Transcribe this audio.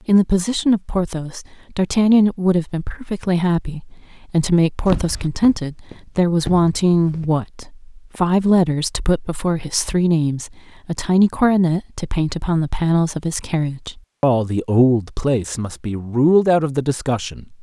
In the position of Porthos, D'Artagnan would have been perfectly happy, and to make Porthos contented, there was wanting, what? 5 letters to put before his 3 names, a tiny coronet to paint upon the panels of his carriage. All the old place must be ruled out of the discussion.